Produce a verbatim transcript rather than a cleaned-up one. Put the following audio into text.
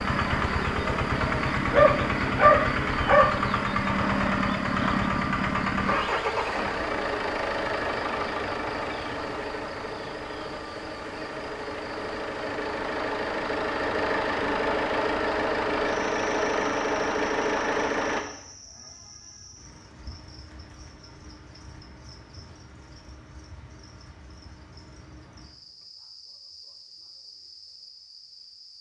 (no speech)